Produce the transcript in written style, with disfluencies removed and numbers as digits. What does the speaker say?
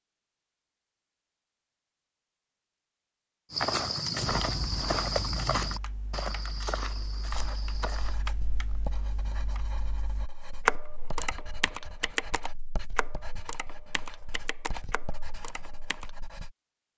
(no speech)